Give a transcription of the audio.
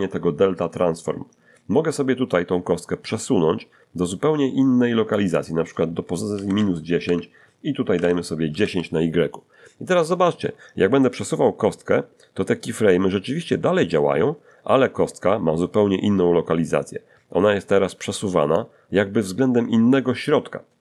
tego delta transform. Mogę sobie tutaj tą kostkę przesunąć do zupełnie innej lokalizacji, na przykład do pozycji -10 i tutaj dajmy sobie 10 na Y. I teraz zobaczcie, jak będę przesuwał kostkę, to te keyframe'y rzeczywiście dalej działają, ale kostka ma zupełnie inną lokalizację. Ona jest teraz przesuwana jakby względem innego środka.